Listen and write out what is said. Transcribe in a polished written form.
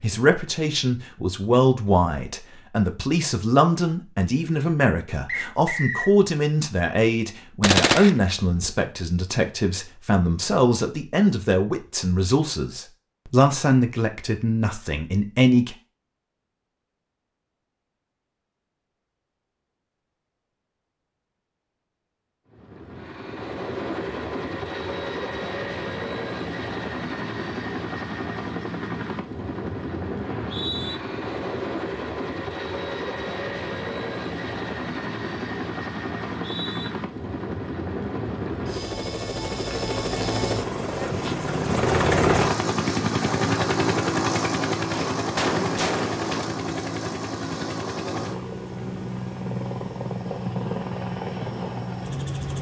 His reputation was worldwide, and the police of London and even of America often called him in to their aid when their own national inspectors and detectives found themselves at the end of their wits and resources. Larsan neglected nothing in any case.